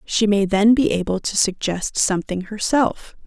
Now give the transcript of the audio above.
She may then be able to suggest something herself.